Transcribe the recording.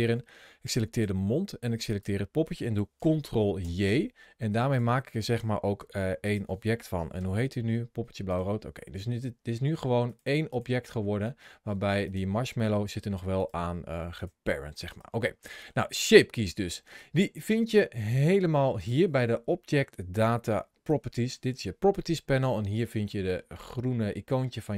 Ik selecteer de mond en ik selecteer het poppetje en doe Ctrl-J. En daarmee maak ik er zeg maar ook één object van. En hoe heet hij nu? Poppetje blauw-rood. Oké, dus dit is nu gewoon één object geworden. Waarbij die marshmallow zit er nog wel aan geparent, zeg maar. Oké, nou shape keys dus. Die vind je helemaal hier bij de Object Data Properties. Dit is je Properties panel en hier vind je de groene icoontje van